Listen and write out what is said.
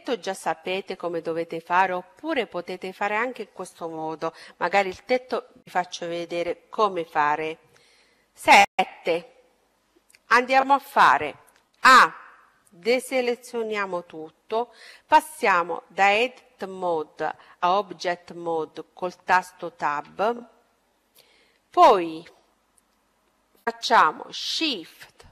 già sapete come dovete fare, oppure potete fare anche in questo modo. Magari il tetto vi faccio vedere come fare. 7. Andiamo a fare A. Deselezioniamo tutto, passiamo da Edit Mode a Object Mode col tasto Tab, poi facciamo Shift